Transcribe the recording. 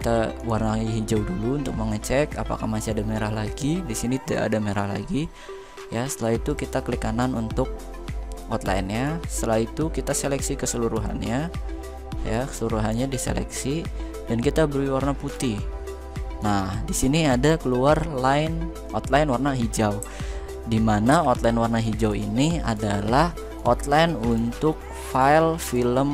kita warnai hijau dulu untuk mengecek apakah masih ada merah lagi. Di sini tidak ada merah lagi ya. Setelah itu kita klik kanan untuk outline-nya. Setelah itu kita seleksi keseluruhannya ya, keseluruhannya diseleksi dan kita beri warna putih. Nah, di sini ada keluar outline warna hijau, dimana outline warna hijau ini adalah outline untuk file film